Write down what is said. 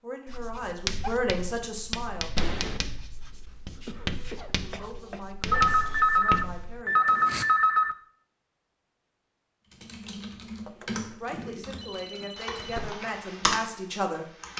for in her eyes was burning such a smile, both of my grace and of my paradise, brightly scintillating as they together met and passed each other.